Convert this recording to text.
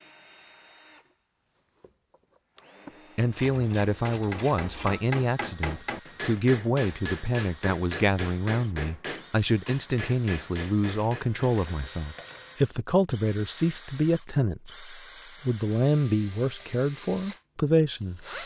and feeling that if I were once, by any accident, to give way to the panic that was gathering round me, I should instantaneously lose all control of myself. If the cultivator ceased to be a tenant, would the land be worse cared for? Cultivation